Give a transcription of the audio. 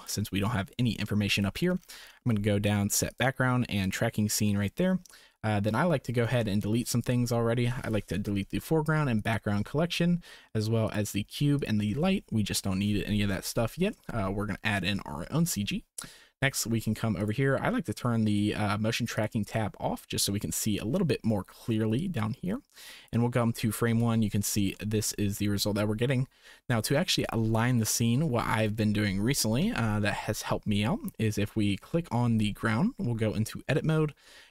since we don't have any information up here. I'm going to go down, set background and tracking scene right there. Then I like to go ahead and delete some things already. I like to delete the foreground and background collection, as well as the cube and the light. We just don't need any of that stuff yet. We're going to add in our own CG. Next, we can come over here. I like to turn the motion tracking tab off just so we can see a little bit more clearly down here. And we'll come to frame 1. You can see this is the result that we're getting. Now, to actually align the scene, what I've been doing recently that has helped me out is if we click on the ground, we'll go into edit mode.